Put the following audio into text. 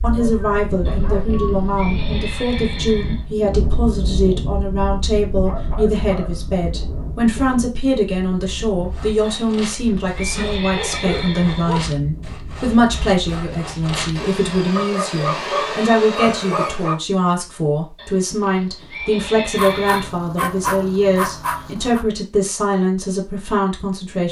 On his arrival in the Rue de l'Homme on the 4th of June, he had deposited it on a round table near the head of his bed. When Franz appeared again on the shore, the yacht only seemed like a small white speck on the horizon. "With much pleasure, Your Excellency, if it would amuse you, and I will get you the torch you ask for." To his mind, the inflexible grandfather of his early years interpreted this silence as a profound concentration